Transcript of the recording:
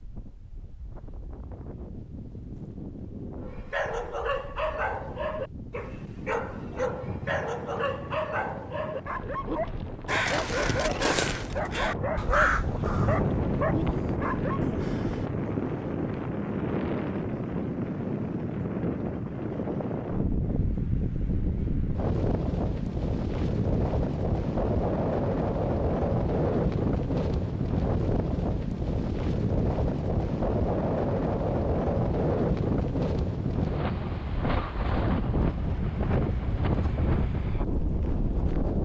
(no speech)